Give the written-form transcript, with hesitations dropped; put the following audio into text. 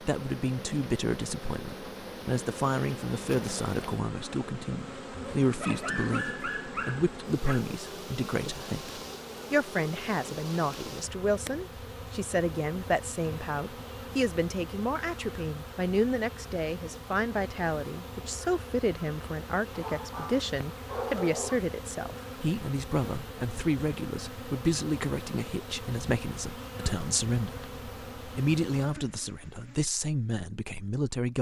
that would have been too bitter a disappointment, and as the firing from the further side of Coamo still continued, they refused to believe it, and whipped the ponies into greater hate. "Your friend has been naughty, Mr. Wilson," she said again with that same pout. "He has been taking more atropine." By noon the next day, his fine vitality, which so fitted him for an Arctic expedition, had reasserted itself. He and his brother and 3 regulars were busily correcting a hitch in its mechanism. The town surrendered. Immediately after the surrender, this same man became military governor.